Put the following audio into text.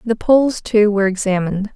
The poles too were examined.